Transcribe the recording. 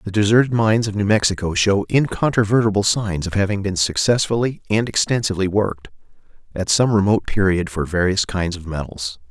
The deserted mines of New Mexico show incontrovertible signs of having been successfully and extensively worked at some remote period for various kinds of metals.